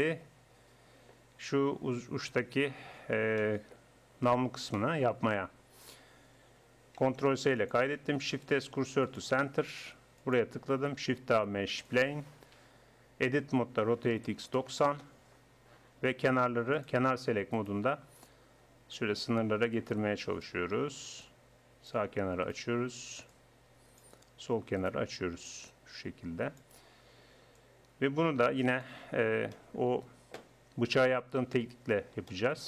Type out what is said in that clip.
şu uçtaki namlu kısmını yapmaya. Ctrl+S ile kaydettim. Shift+S Cursor to Center. Buraya tıkladım. Shift+A Mesh Plane. Edit modda Rotate X 90 ve kenarları kenar select modunda şöyle sınırlara getirmeye çalışıyoruz. Sağ kenarı açıyoruz. Sol kenarı açıyoruz. Şu şekilde. Ve bunu da yine o bıçağı yaptığım teknikle yapacağız.